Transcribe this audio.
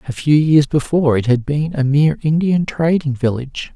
A few years before, it had been a mere Indian trading village.